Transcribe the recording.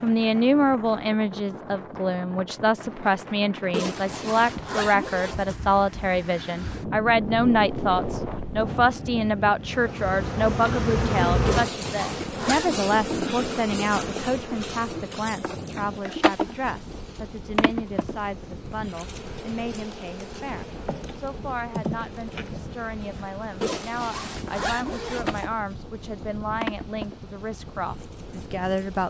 From the innumerable images of gloom which thus oppressed me in dreams, I select for record but a solitary vision. I read no night thoughts, no fustian about churchyards, no bugaboo tales, such as this. Nevertheless, before setting out, the coachman cast a glance at the traveller's shabby dress, at the diminutive size of his bundle, and made him pay his fare. So far I had not ventured to stir any of my limbs, but now I violently threw up my arms, which had been lying at length with the wrists crossed, and gathered about